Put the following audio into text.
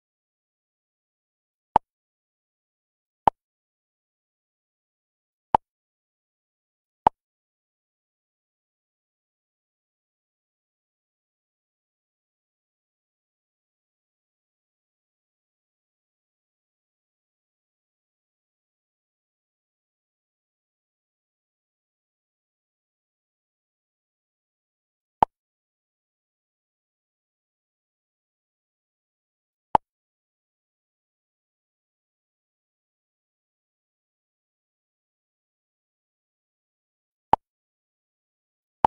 (no speech)